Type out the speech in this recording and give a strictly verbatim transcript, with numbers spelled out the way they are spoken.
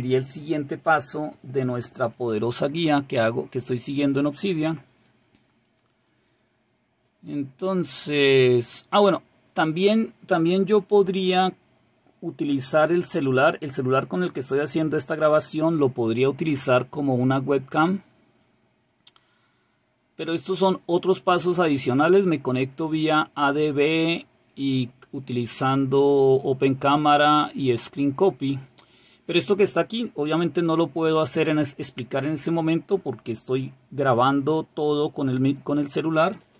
Y el siguiente paso de nuestra poderosa guía que hago, que estoy siguiendo en Obsidian. Entonces, ah bueno, también, también yo podría utilizar el celular, el celular con el que estoy haciendo esta grabación lo podría utilizar como una webcam. Pero estos son otros pasos adicionales. Me conecto vía A D B y utilizando Open Camera y Screen Copy. Pero esto que está aquí, obviamente no lo puedo hacer en explicar en este momento porque estoy grabando todo con el, con el celular.